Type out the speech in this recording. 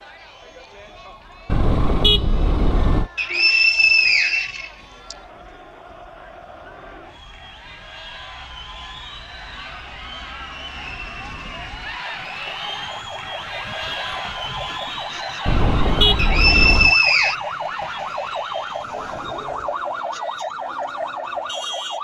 (no speech)